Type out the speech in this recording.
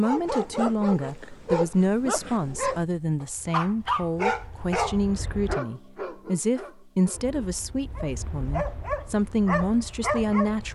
A moment or two longer, there was no response other than the same cold, questioning scrutiny, as if, instead of a sweet-faced woman, something monstrously unnatural